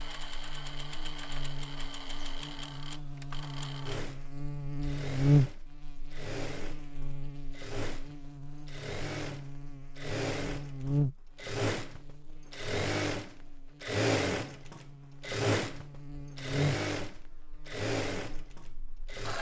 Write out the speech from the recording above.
(no speech)